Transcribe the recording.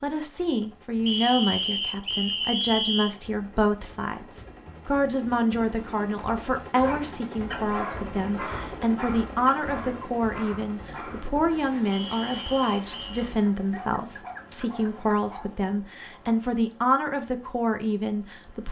Let us see, for you know, my dear Captain, a judge must hear both sides. Guards of Monsieur the Cardinal are forever seeking quarrels with them, and for the honor of the corps even, the poor young men are obliged to defend themselves. Seeking quarrels with them, and for the honor of the corps even, the